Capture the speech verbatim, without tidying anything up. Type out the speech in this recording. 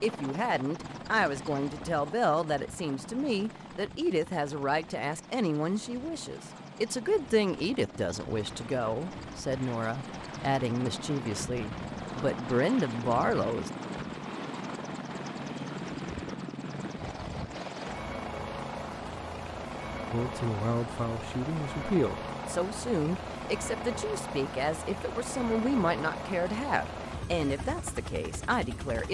If you hadn't, I was going to tell Belle that it seems to me that Edith has a right to ask anyone she wishes. It's a good thing Edith doesn't wish to go, said Nora, adding mischievously, but Brenda Barlow's... Reports in a wildfire shooting was repealed. So soon, except that you speak as if it were someone we might not care to have. And if that's the case, I declare